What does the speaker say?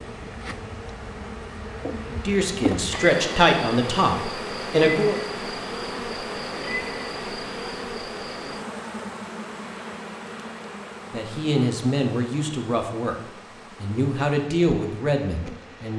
Deerskin stretched tight on the top, and a that he and his men were used to rough work and knew how to deal with red men.